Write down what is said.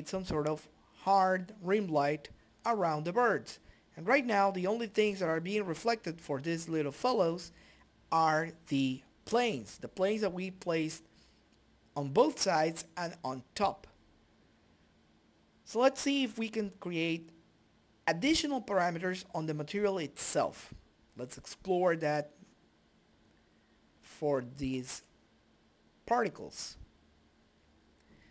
some sort of hard rim light around the birds. And right now the only things that are being reflected for these little fellows are the planes that we placed on both sides and on top. So let's see if we can create additional parameters on the material itself. Let's explore that for these particles.